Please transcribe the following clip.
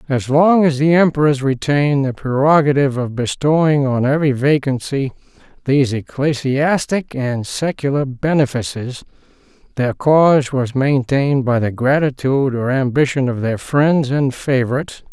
As long as the emperors retain the prerogative of bestowing on every vacancy these ecclesiastic and secular benefices, their cause was maintained by the gratitude or ambition of their friends and favorites,